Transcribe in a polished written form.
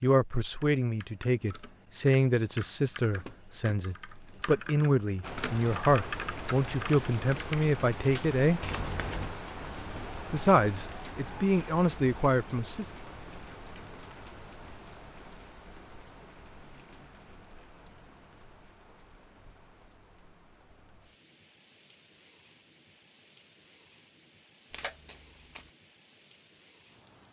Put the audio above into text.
You are persuading me to take it, saying that it's a sister sends it. But inwardly, in your heart, won't you feel contempt for me if I take it, eh? Besides, it's being honestly acquired from a sister.